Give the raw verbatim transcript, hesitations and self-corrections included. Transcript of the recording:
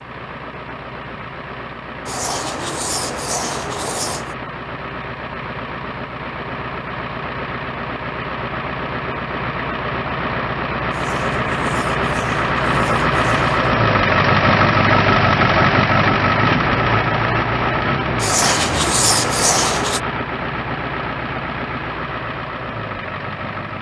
(no speech)